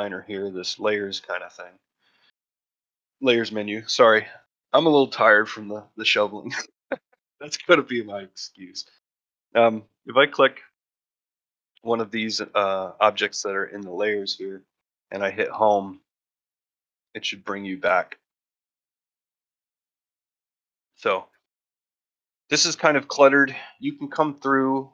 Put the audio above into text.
here, this layers kind of thing. Layers menu. Sorry, I'm a little tired from the shoveling. That's going to be my excuse. If I click one of these objects that are in the layers here, and I hit home, it should bring you back. So this is kind of cluttered. You can come through